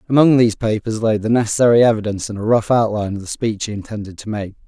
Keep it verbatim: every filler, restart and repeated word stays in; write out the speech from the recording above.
Among these papers lay the necessary evidence and a rough outline of the speech he intended to make.